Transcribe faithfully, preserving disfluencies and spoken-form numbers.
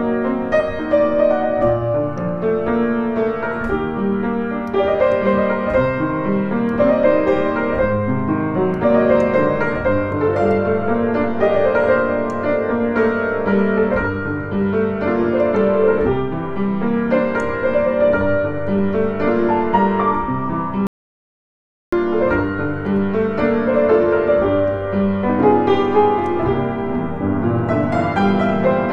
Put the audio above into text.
(no speech)